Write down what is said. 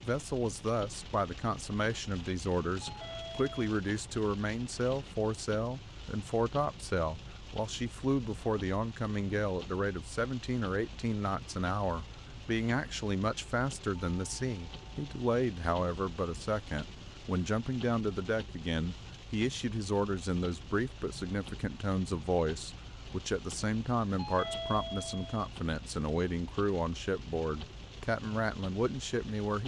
Vessel was thus, by the consummation of these orders, quickly reduced to her mainsail, foresail, and foretopsail, while she flew before the oncoming gale at the rate of 17 or 18 knots an hour, being actually much faster than the sea. He delayed, however, but a second. When jumping down to the deck again, he issued his orders in those brief but significant tones of voice, which at the same time imparts promptness and confidence in a waiting crew on shipboard. "Captain Rattlin wouldn't ship me where he